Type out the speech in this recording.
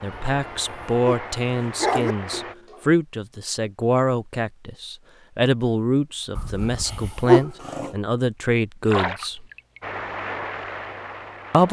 Their packs bore tanned skins, fruit of the saguaro cactus, edible roots of the mescal plant, and other trade goods.